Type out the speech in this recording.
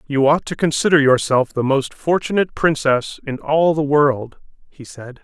"You ought to consider yourself the most fortunate princess in all the world," he said.